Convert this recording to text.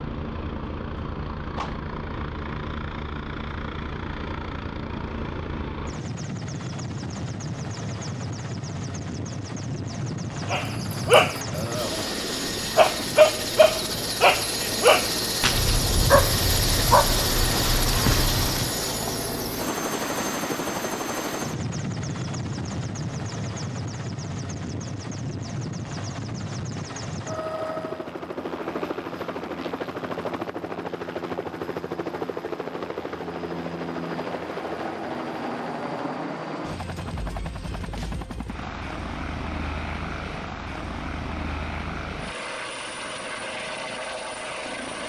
(no speech)